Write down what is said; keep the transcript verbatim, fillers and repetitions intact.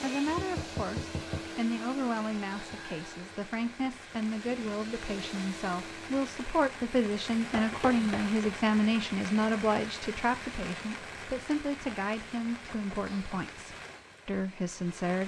As a matter of course, in the overwhelming mass of cases, the frankness and the goodwill of the patient himself will support the physician, and accordingly his examination is not obliged to trap the patient, but simply to guide him to important points. After his sincerity